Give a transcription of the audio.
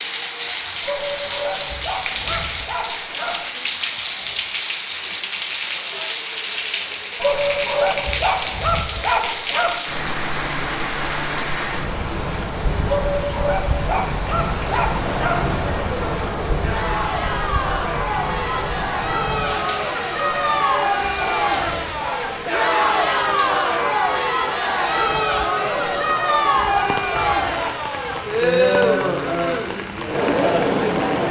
Boo.